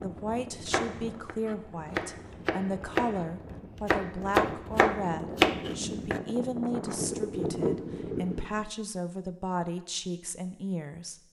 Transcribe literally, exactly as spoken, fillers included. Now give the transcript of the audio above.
The white should be clear white, and the color, whether black or red, should be evenly distributed in patches over the body, cheeks, and ears.